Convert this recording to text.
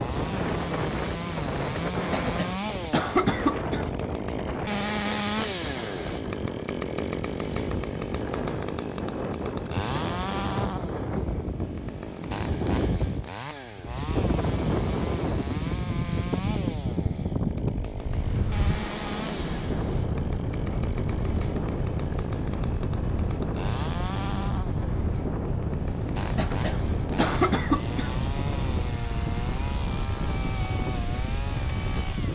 (no speech)